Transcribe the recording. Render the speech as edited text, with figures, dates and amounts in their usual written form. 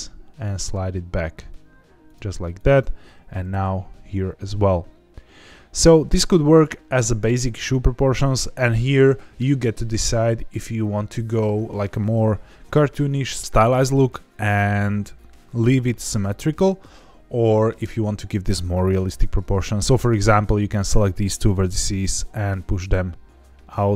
and slide it back just like that, and now here as well. So this could work as a basic shoe proportions, and here you get to decide if you want to go like a more cartoonish stylized look and leave it symmetrical, or if you want to give this more realistic proportions. So for example, you can select these two vertices and push them out